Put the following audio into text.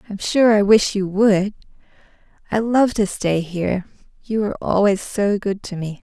I'm sure I wish you would. I love to stay here. You are always so good to me.